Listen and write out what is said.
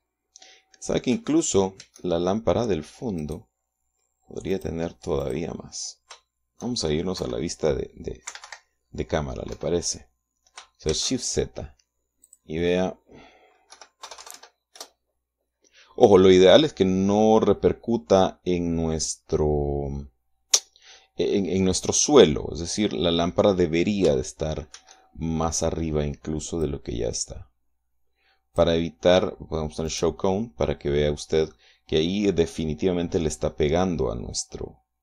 Sabe que incluso la lámpara del fondo podría tener todavía más. Vamos a irnos a la vista de cámara, ¿le parece? O sea, Shift Z. Y vea. Ojo, lo ideal es que no repercuta en nuestro suelo. Es decir, la lámpara debería de estar más arriba incluso de lo que ya está. Para evitar, podemos poner Show Cone para que vea usted que ahí definitivamente le está pegando a nuestro